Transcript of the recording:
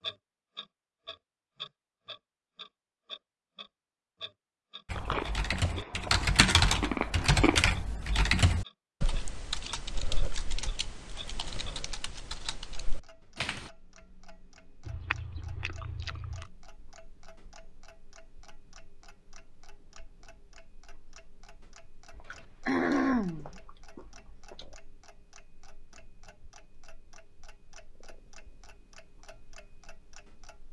(no speech)